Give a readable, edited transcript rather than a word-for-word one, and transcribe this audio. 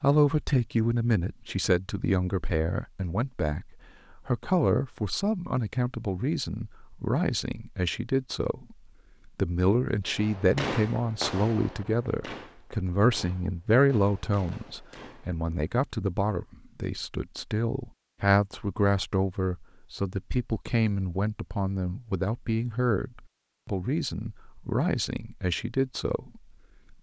"I'll overtake you in a minute," she said to the younger pair, and went back, her color, for some unaccountable reason, rising as she did so. The miller and she then came on slowly together, conversing in very low tones, and when they got to the bottom they stood still. Paths were grassed over, so that people came and went upon them without being heard, for reason rising as she did so.